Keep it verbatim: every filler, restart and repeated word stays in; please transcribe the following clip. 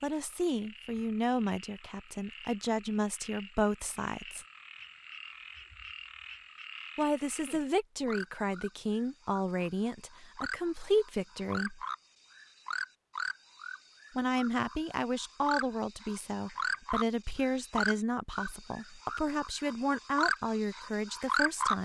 Let us see, for you know, my dear captain, a judge must hear both sides." "Why, this is a victory," cried the king, all radiant, "a complete victory. When I am happy, I wish all the world to be so, but it appears that is not possible. Perhaps you had worn out all your courage the first time."